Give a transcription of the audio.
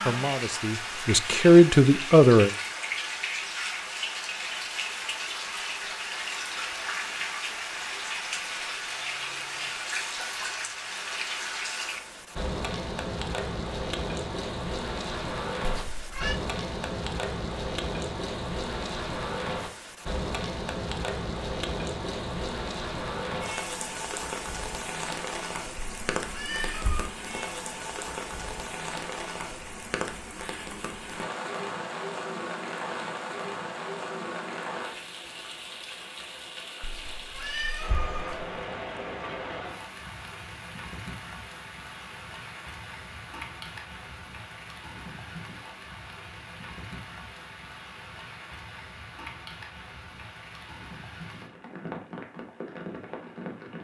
Her modesty is carried to the other end.